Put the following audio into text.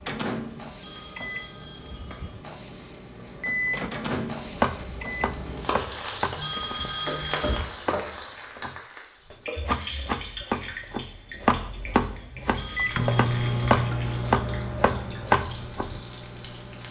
(no speech)